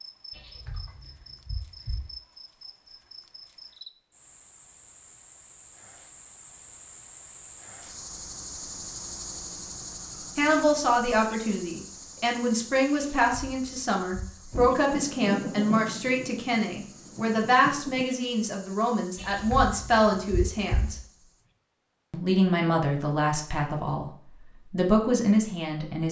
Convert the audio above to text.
Hannibal saw the opportunity, and when spring was passing into summer, broke up his camp and marched straight to Cannae, where the vast magazines of the Romans at once fell into his hands. Leading my mother the last path of all. The book was in his hand, and his